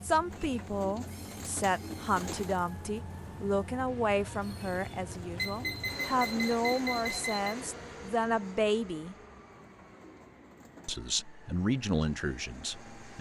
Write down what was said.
Some people, said Humpty Dumpty, looking away from her as usual, have no more sense than a baby. And regional intrusions.